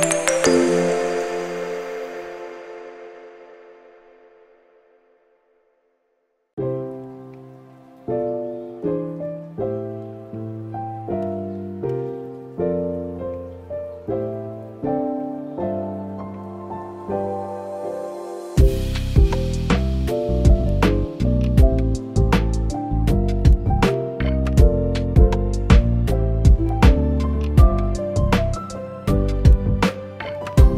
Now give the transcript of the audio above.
(no speech)